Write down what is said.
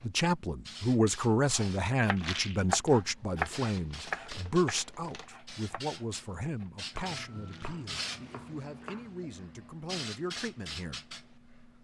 The chaplain, who was caressing the hand which had been scorched by the flames, burst out with what was for him a passionate appeal. If you have any reason to complain of your treatment here,